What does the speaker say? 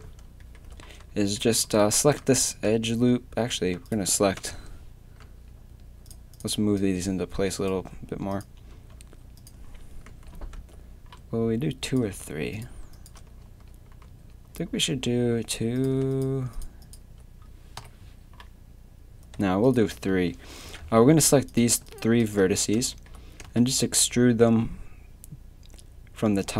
is just select this edge loop. Actually, we're going to select, let's move these into place a little bit more. Will we do 2 or 3? I think we should do 2. No, we'll do 3. We're going to select these 3 vertices and just extrude them from the top.